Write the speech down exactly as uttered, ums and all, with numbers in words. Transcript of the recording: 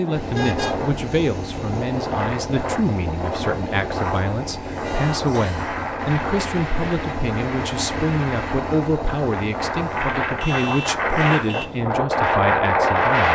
Let the mist, which veils from men's eyes the true meaning of certain acts of violence, pass away, and Christian public opinion which is springing up would overpower the extinct public opinion which permitted and justified acts of violence.